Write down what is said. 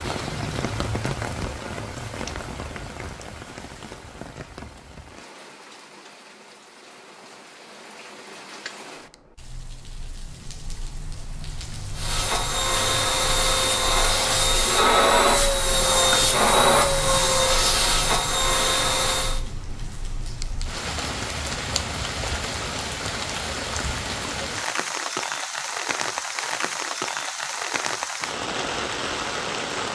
(no speech)